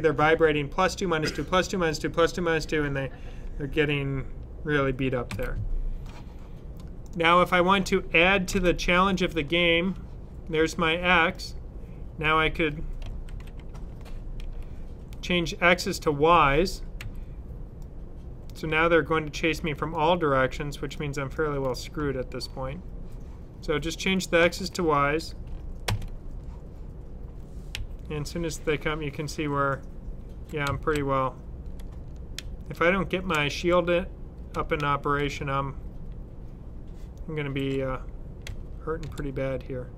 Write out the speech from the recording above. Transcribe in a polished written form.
They're vibrating +2, -2, +2, -2, +2, -2, and they're getting really beat up there. Now if I want to add to the challenge of the game, there's my X. Now I could change X's to Y's. So now they're going to chase me from all directions, which means I'm fairly well screwed at this point. So just change the X's to Y's. And as soon as they come, you can see where, yeah, I'm pretty well. If I don't get my shield up in operation, I'm going to be hurting pretty bad here.